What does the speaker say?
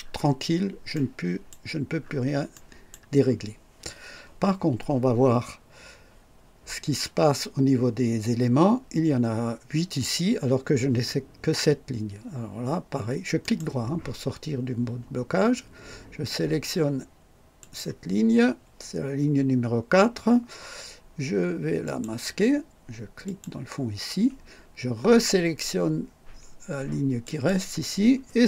tranquille, je ne peux plus rien dérégler. Par contre, on va voir ce qui se passe au niveau des éléments. Il y en a 8 ici, alors que je n'ai que 7 lignes. Alors là, pareil, je clique droit pour sortir du mode blocage. Je sélectionne cette ligne, c'est la ligne numéro 4. Je vais la masquer, je clique dans le fond ici. Je resélectionne la ligne qui reste ici, et